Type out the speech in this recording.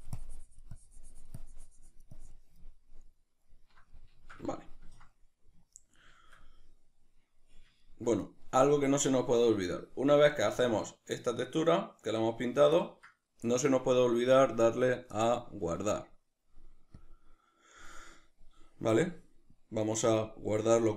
Vale. Bueno, algo que no se nos puede olvidar. Una vez que hacemos esta textura, que la hemos pintado, no se nos puede olvidar darle a guardar. ¿Vale? Vamos a guardarlo